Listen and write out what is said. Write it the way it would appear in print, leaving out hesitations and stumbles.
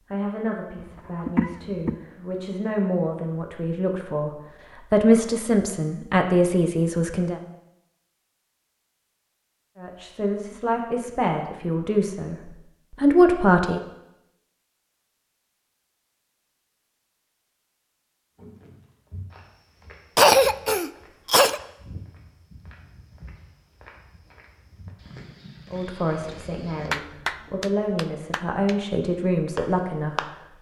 I have another piece of bad news too, which is no more than what we've looked for, that Mr. Simpson at the Assizes was condemned. Church, so that his life is spared if he will do so. And what party? Old Forest of St. Mary, or the loneliness of her own shaded rooms at Luckenough,